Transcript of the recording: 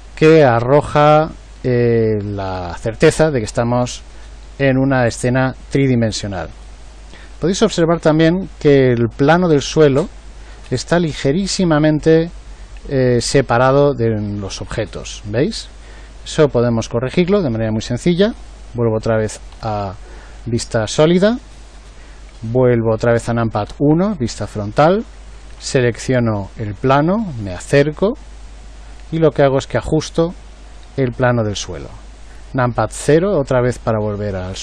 que arroja la certeza de que estamos en una escena tridimensional. Podéis observar también que el plano del suelo está ligerísimamente separado de los objetos, ¿veis? Eso podemos corregirlo de manera muy sencilla. Vuelvo otra vez a vista sólida, vuelvo otra vez a Numpad 1, vista frontal, selecciono el plano, me acerco y lo que hago es que ajusto el plano del suelo. Numpad 0 otra vez para volver al